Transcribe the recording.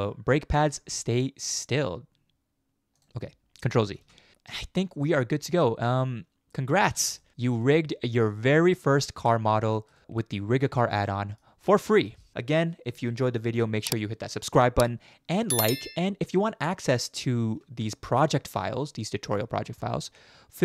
brake pads stay still. Okay, Control Z. I think we are good to go. Congrats. You rigged your very first car model with the Rig a Car add-on for free. Again, if you enjoyed the video, make sure you hit that subscribe button and like. And if you want access to these project files, these tutorial project files,